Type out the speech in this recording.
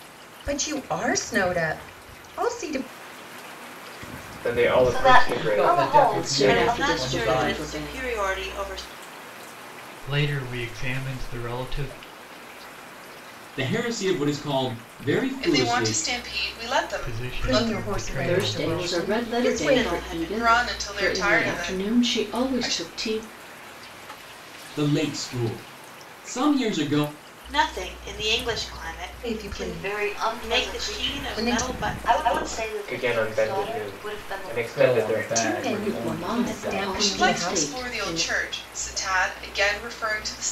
But you are snowed up. I'll see to... And they all appreciate it. On the whole, and demonstrated its superiority over... Later, we examined the relative... The heresy of what is called, very foolishly... If they want to stampede, we let them. Putting your horse away. Thursday was a red letter day for Edith. Run until they're tired of it. In the afternoon, she always took tea. The lake school. Some years ago... Nothing in the English climate if you can very make the sheen of metal, but I would say that again on bended noon and extended their bag. We should like to explore the old church, said Tad, again referring to the